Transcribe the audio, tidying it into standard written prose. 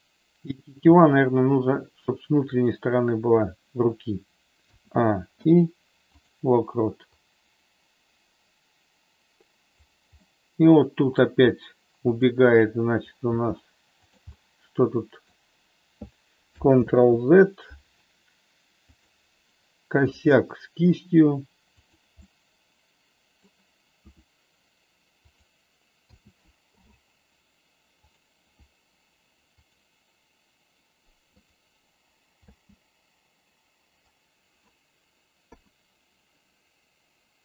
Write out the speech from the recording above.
И тетива, наверное, нужно, чтобы с внутренней стороны была руки. И локрот. И вот тут опять убегает, значит, у нас, что тут, Ctrl-Z, косяк с кистью.